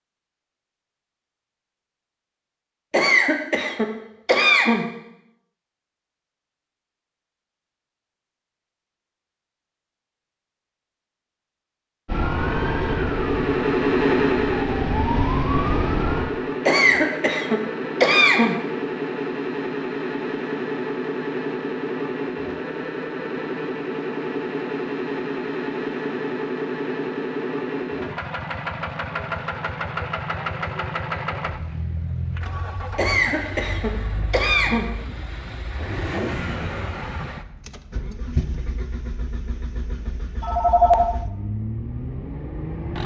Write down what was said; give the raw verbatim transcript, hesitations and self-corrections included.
(no speech)